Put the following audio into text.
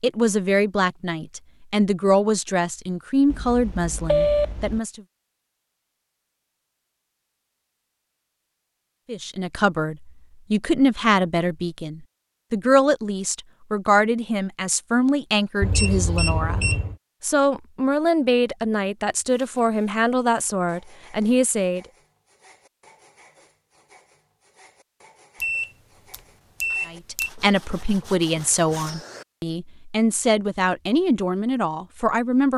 It was a very black night, and the girl was dressed in cream-colored muslin that must have fish in a cupboard. You couldn't have had a better beacon. The girl, at least, regarded him as firmly anchored to his Lenora. So Merlin bade a knight that stood afore him handle that sword, and he essayed. And a propinquity and so on, and said without any adornment at all, for I remember